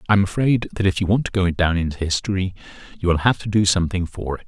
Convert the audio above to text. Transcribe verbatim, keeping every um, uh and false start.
I'm afraid that if you want to go down into history, you will have to do something for it.